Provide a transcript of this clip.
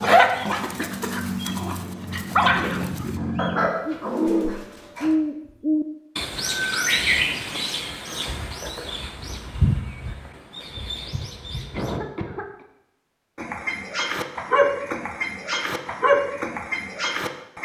(no speech)